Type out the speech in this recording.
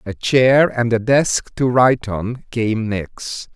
A chair and a desk to write on came next.